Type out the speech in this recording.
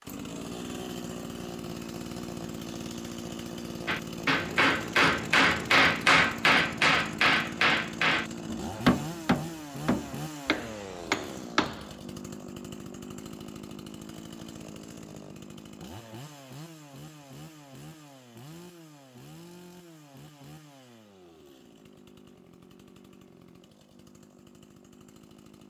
(no speech)